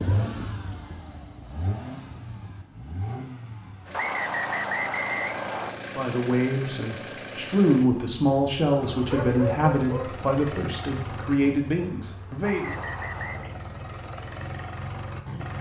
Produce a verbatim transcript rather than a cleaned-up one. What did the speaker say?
by the waves and strewn with the small shells which had been inhabited by the first of created beings. Vader.